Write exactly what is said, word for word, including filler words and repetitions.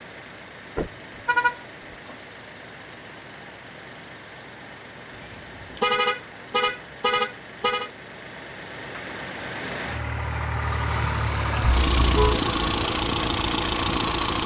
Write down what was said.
(no speech)